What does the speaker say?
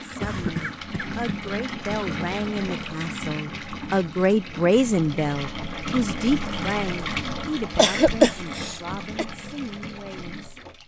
Suddenly a great bell rang in the castle, a great brazen bell, whose deep clang beat about the throbbing, singing waves.